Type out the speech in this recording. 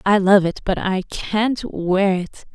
I love it, but I can't wear it.